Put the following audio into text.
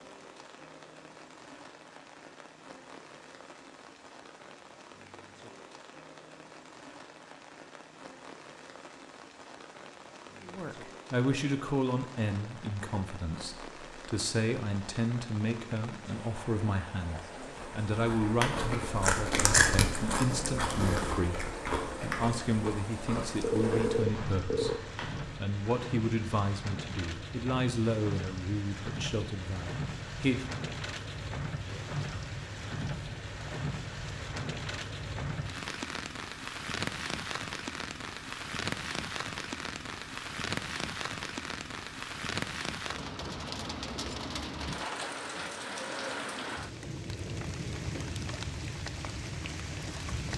I wish you to call on N in confidence, to say I intend to make her an offer of my hand, and that I will write to her father to expect an instant move free, and ask him whether he thinks it will be to any purpose, and what he would advise me to do. It lies low in a rude but sheltered valley, hid